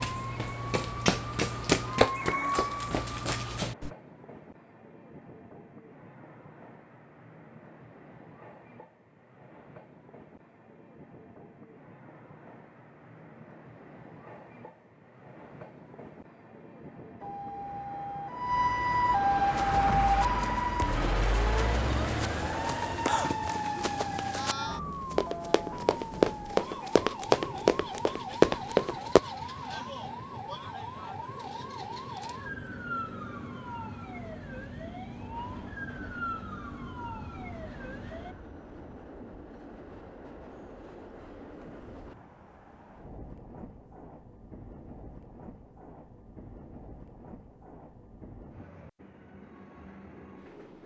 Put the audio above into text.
(no speech)